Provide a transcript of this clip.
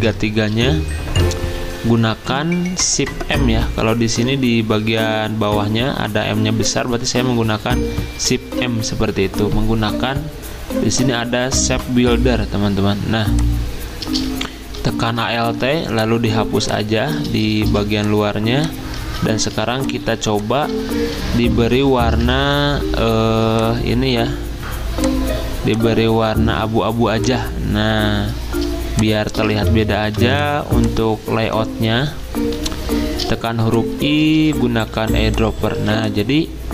tiga-tiganya. Gunakan Shift M ya. Kalau di sini di bagian bawahnya ada M-nya besar, berarti saya menggunakan Shift M seperti itu. Menggunakan di sini ada Shape Builder, teman-teman. Nah, tekan Alt lalu dihapus aja di bagian luarnya. Dan sekarang kita coba diberi warna ini ya. Diberi warna abu-abu aja. Nah, biar terlihat beda aja untuk layoutnya. Tekan huruf I, gunakan eyedropper. Nah, jadi